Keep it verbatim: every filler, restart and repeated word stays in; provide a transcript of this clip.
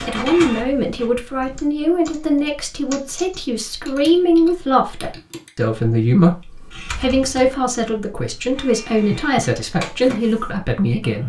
At one moment he would frighten you, and at the next he would set you screaming with laughter. Delve in the humour. Having so far settled the question to his own entire satisfaction, he looked up at me again.